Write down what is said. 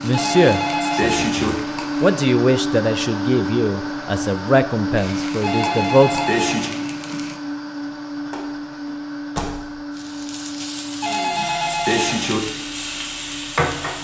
Monsieur, what do you wish that I should give you as a recompense for this devotion?